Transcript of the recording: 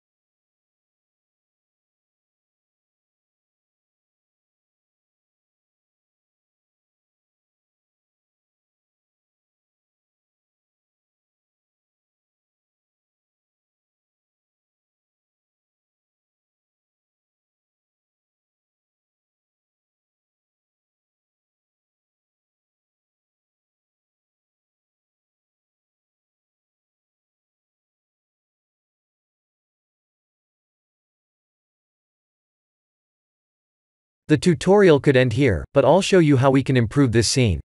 The tutorial could end here, but I'll show you how we can improve this scene.